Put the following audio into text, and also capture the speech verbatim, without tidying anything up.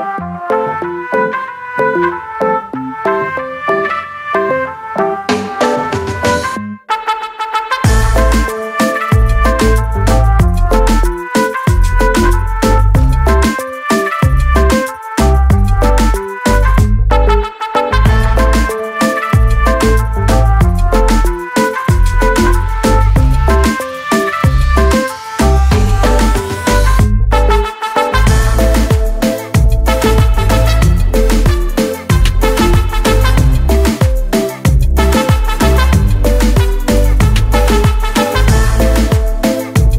(no speech)